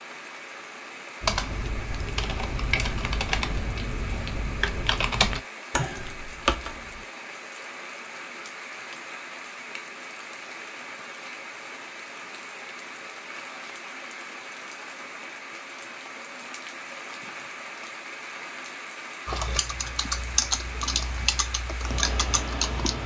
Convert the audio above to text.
(no speech)